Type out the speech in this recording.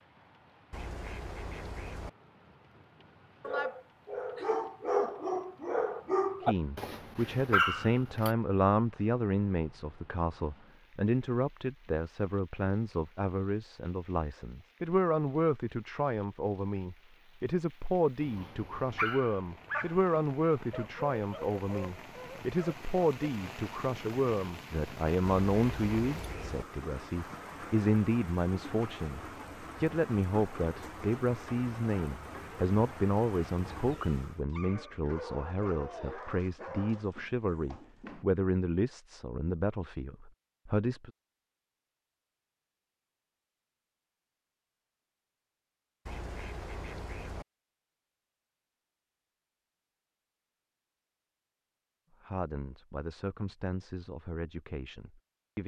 Which had at the same time alarmed the other inmates of the castle, and interrupted their several plans of avarice and of license. It were unworthy to triumph over me. It is a poor deed to crush a worm. It were unworthy to triumph over me. It is a poor deed to crush a worm. That I am unknown to you, said de Bracy, is indeed my misfortune. Yet let me hope that de Bracy's name has not been always unspoken when minstrels or heralds have praised deeds of chivalry, whether in the lists or in the battlefield. Her disposition hardened by the circumstances of her education.